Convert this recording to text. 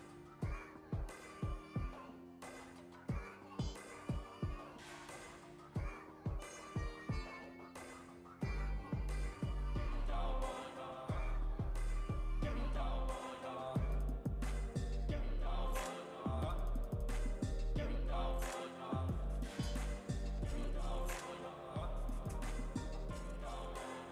(no speech)